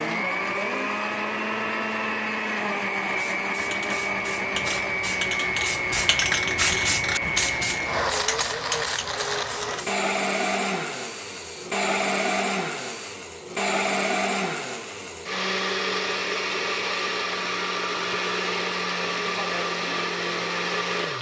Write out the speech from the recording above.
(no speech)